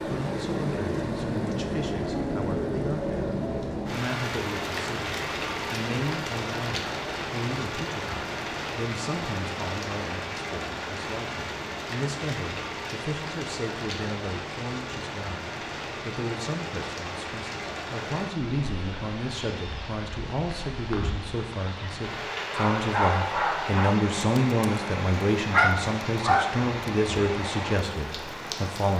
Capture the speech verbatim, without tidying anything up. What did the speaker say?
So which fishes are what they are? The name of God, or people, then sometimes called by In this method, the fishes are said to identify four as God, but there are some questions species. Our quality reasoning upon this subject applies to all segregations so far considered. Forms of life, in numbers so enormous that migration from some place external to this earth is suggested, have fallen